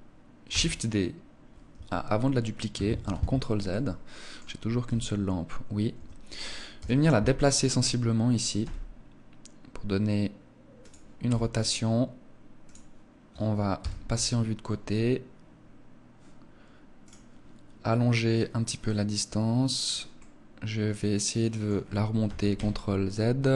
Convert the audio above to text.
Shift D. Ah, avant de la dupliquer, alors CTRL Z. J'ai toujours qu'une seule lampe, oui. Je vais venir la déplacer sensiblement ici. Pour donner une rotation. On va passer en vue de côté. Allonger un petit peu la distance. Je vais essayer de la remonter, CTRL Z.